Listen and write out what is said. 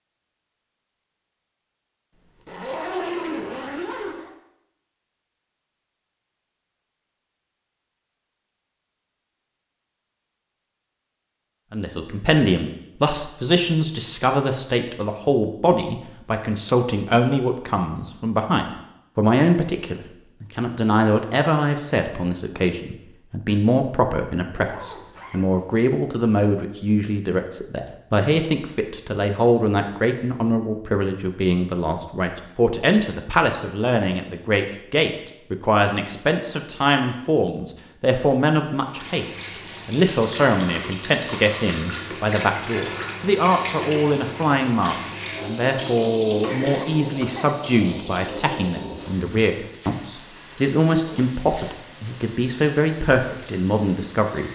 A little compendium. Thus, physicians discover the state of the whole body by consulting only what comes from behind. For my own particular, I cannot deny that whatever I have said upon this occasion had been more proper in a preface, and more agreeable to the mode which usually directs it there. But I here think fit to lay hold on that great and honourable privilege of being the last writer. For to enter the palace of learning at the great gate requires an expense of time and forms, therefore men of much haste and little ceremony are content to get in by the back door. For the arts are all in a flying march, and therefore more easily subdued by attacking them from the rear. It is almost impossible it could be so very perfect in modern discoveries